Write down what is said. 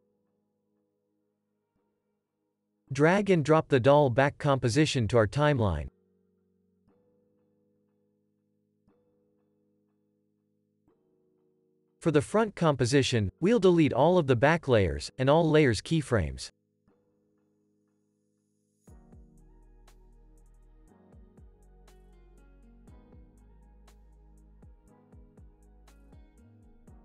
Drag and drop the doll back composition to our timeline. For the front composition, we'll delete all of the back layers, and all layers keyframes.